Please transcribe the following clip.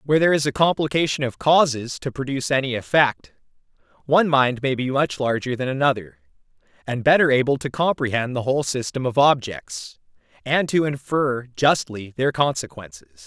where there is a complication of causes to produce any effect. One mind may be much larger than another, and better able to comprehend the whole system of objects, and to infer justly their consequences.